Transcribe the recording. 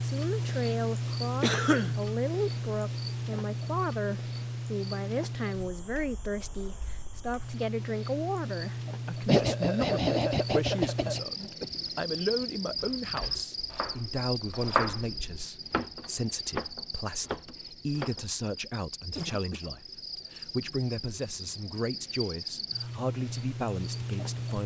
seen the trail across a little brook, and my father, who by this time was very thirsty, stopped to get a drink of water. Agnes will not be here where she is concerned. I am alone in my own house. Endowed with one of those natures, sensitive, plastic, eager to search out and to challenge life, which bring their possessors some great joys, hardly to be balanced against final